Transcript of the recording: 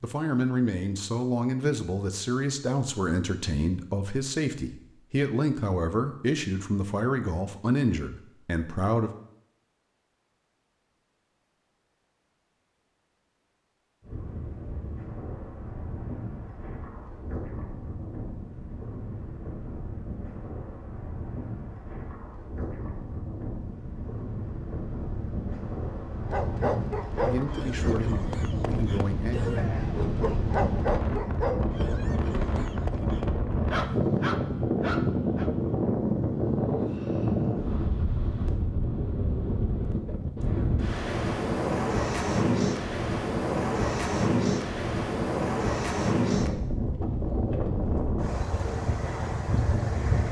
The fireman remained so long invisible that serious doubts were entertained of his safety. He at length, however, issued from the fiery gulf uninjured, and proud of beginning to be short and growing angry.